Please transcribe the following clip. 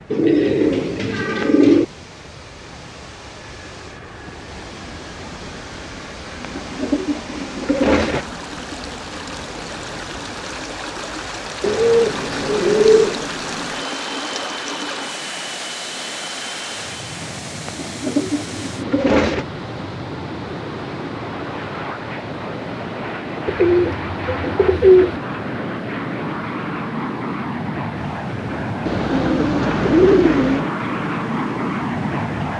(no speech)